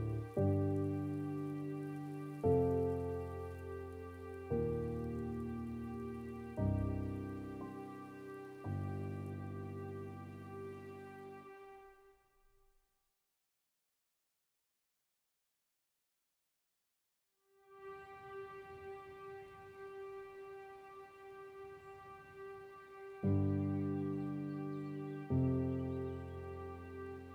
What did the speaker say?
(no speech)